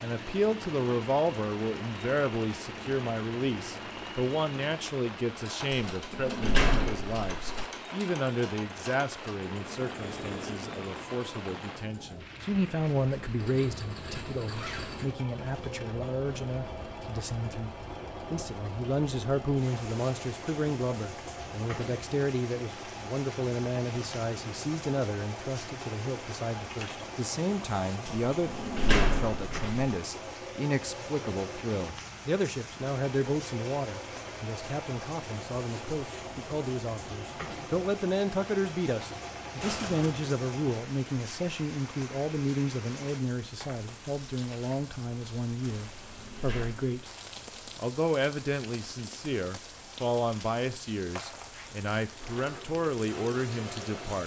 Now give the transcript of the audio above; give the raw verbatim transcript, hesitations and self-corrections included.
An appeal to the revolver will invariably secure my release, for one naturally gets ashamed of threatening people's lives, even under the exasperating circumstances of a forcible detention. Soon he found one that could be raised and tipped over, making an aperture large enough to descend through. Instantly, he lunged his harpoon into the monster's quivering blubber, and with a dexterity that was wonderful in a man of his size, he seized another and thrust it to the hilt beside the first. At the same time, the other crew felt a tremendous, inexplicable thrill. The other ships now had their boats in the water, and as Captain Coffin saw them approach, he called to his officers, "Don't let the Nantucketers beat us." The disadvantages of a rule making a session include all the meetings of an ordinary society, held during a long time as one year, are very great. Although evidently sincere, fall on biased ears, and I peremptorily order him to depart.